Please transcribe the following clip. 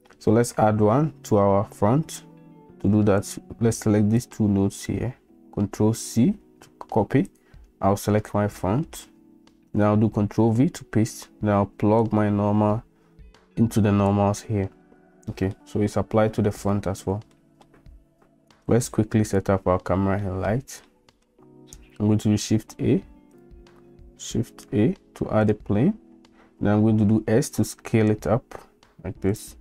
So let's add one to our front. To do that, let's select these two nodes here, Ctrl C to copy. I'll select my front. Then I'll do Ctrl V to paste. Then I'll plug my normal into the normals here. Okay, so it's applied to the front as well. Let's quickly set up our camera and light. I'm going to do Shift A to add a plane. Then I'm going to do S to scale it up like this.